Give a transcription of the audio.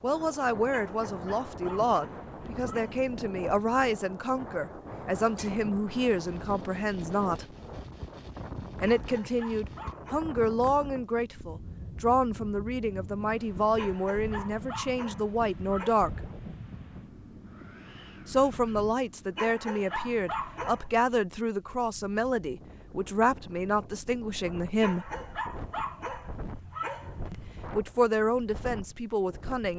Well was I ware it was of lofty laud, because there came to me, Arise and conquer, as unto him who hears and comprehends not. And it continued, Hunger long and grateful, drawn from the reading of the mighty volume wherein is never changed the white nor dark. So from the lights that there to me appeared, upgathered through the cross a melody, which wrapped me, not distinguishing the hymn, which for their own defense people with cunning